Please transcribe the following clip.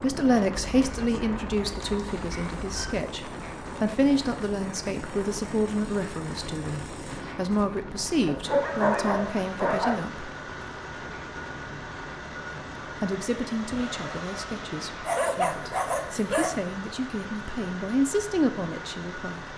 Mr. Lennox hastily introduced the two figures into his sketch, and finished up the landscape with a subordinate reference to them, as Margaret perceived when the time came for getting up and exhibiting to each other their sketches. "Simply saying that you gave me pain by insisting upon it," she replied.